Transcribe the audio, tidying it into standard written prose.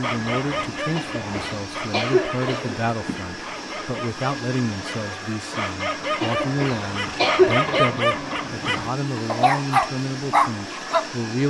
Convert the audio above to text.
in order to transfer themselves to another part of the battlefront, but without letting themselves be seen, walking along, bent double, at the bottom of a long interminable trench, or wheeling